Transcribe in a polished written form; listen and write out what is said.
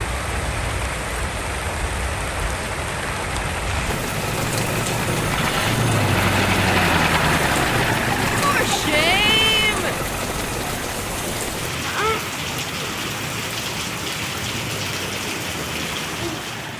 (no speech)